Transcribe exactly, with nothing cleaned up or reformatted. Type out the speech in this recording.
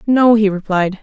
No, he replied.